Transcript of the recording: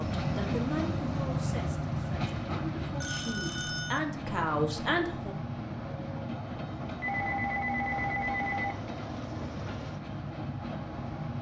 The humanity processed such wonderful sheep and cows and